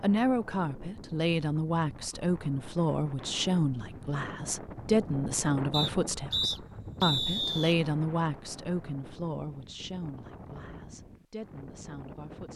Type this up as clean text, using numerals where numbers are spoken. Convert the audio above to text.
A narrow carpet laid on the waxed oaken floor which shone like glass deadened the sound of our footsteps. Carpet laid on the waxed oaken floor which shone like glass deadened the sound of our footsteps.